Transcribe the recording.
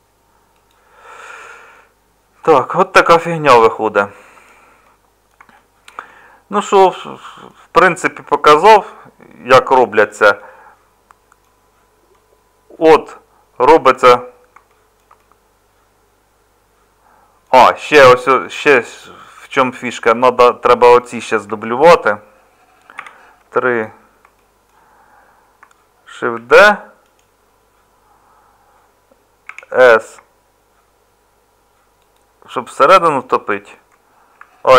Так, от така фігня виходить. Ну що, в принципі, показав, як робляться. От, робиться. Ще в чому фішка. Треба оці ще здублювати. 3. Shift-D. S. Щоб всередину втопити.